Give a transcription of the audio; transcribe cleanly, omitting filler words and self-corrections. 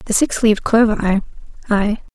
The 6-leaved clover eye